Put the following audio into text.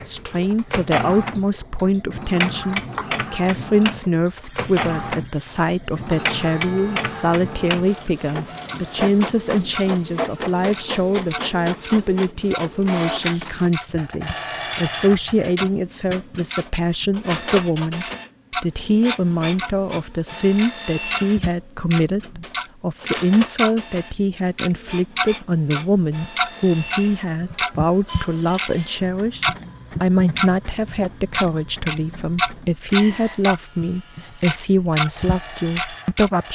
Strained to their utmost point of tension, Catherine's nerves quivered at the sight of that shadowy, solitary figure. The chances and changes of life show the child's mobility of emotion constantly, associating itself with the passion of the woman. Did he remind her of the sin that he had committed, of the insult that he had inflicted on the woman whom he had vowed to love and cherish? I might not have had the courage to leave him if he had loved me as he once loved you. Interruption.